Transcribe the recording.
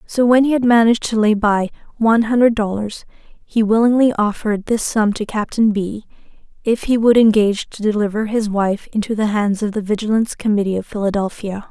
So when he had managed to lay by $100, he willingly offered this sum to Captain B if he would engage to deliver his wife into the hands of the Vigilance Committee of Philadelphia.